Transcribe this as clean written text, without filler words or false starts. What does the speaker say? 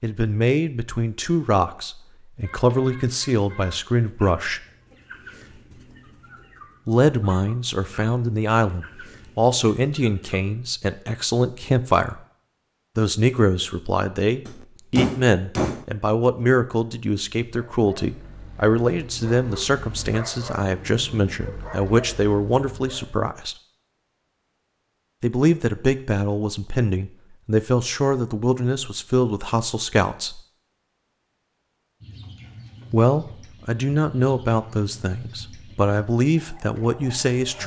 It had been made between two rocks and cleverly concealed by a screen of brush. Lead mines are found in the island, also Indian canes and excellent campfire. "Those Negroes," replied they, "eat men, and by what miracle did you escape their cruelty?" I related to them the circumstances I have just mentioned, at which they were wonderfully surprised. They believed that a big battle was impending, and they felt sure that the wilderness was filled with hostile scouts. Well, I do not know about those things, but I believe that what you say is true.